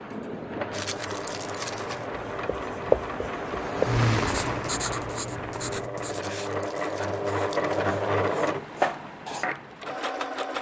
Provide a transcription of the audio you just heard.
(no speech)